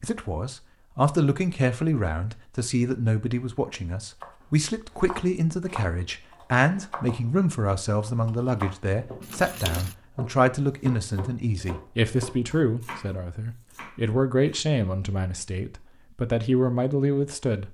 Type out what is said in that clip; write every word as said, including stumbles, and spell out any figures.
If it was, after looking carefully round to see that nobody was watching us, we slipped quickly into the carriage and, making room for ourselves among the luggage there, sat down and tried to look innocent and easy. "If this be true," said Arthur, "it were great shame unto mine estate, but that he were mightily withstood.